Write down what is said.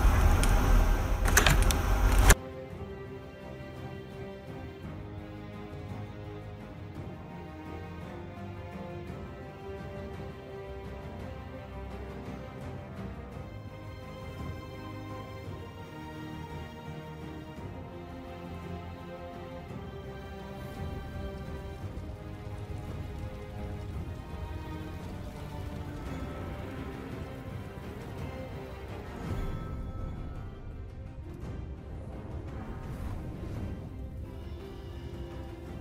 (no speech)